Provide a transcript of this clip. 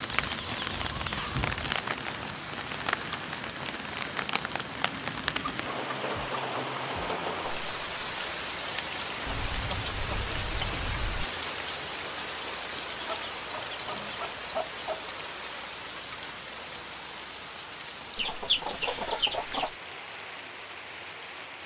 (no speech)